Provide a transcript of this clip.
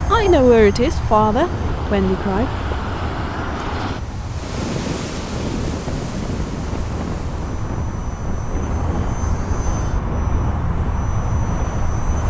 "I know where it is, father," Wendy cried.